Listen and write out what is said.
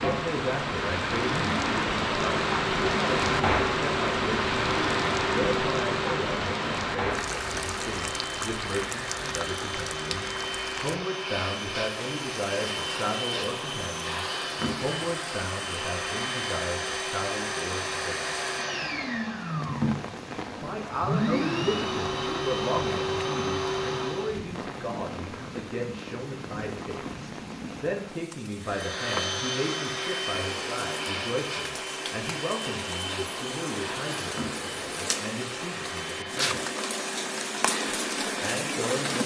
Homeward bound without any desire for travel or companions. Homeward bound without any desire for travel or companions. By Allah, O Victor, the longing of Jesus, and glory be to God, who again shone at my face. Then taking me by the hand, he made me sit by his side, rejoicing, and he welcomed me with familiar kindness, and entreated me with a friend. And going